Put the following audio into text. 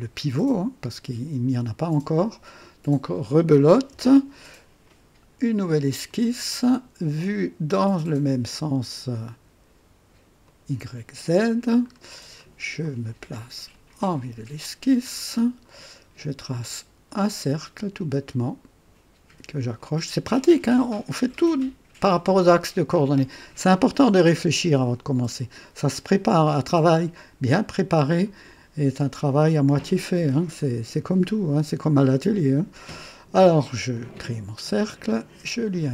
pivot, hein, parce qu'il n'y en a pas encore. Donc rebelote, une nouvelle esquisse, vue dans le même sens YZ. Je me place en milieu de l'esquisse, je trace un cercle tout bêtement que j'accroche. C'est pratique, hein, on fait tout par rapport aux axes de coordonnées. C'est important de réfléchir avant de commencer. Ça se prépare, un travail bien préparé est un travail à moitié fait. Hein. C'est comme tout, hein. C'est comme à l'atelier. Hein. Alors je crée mon cercle, je lui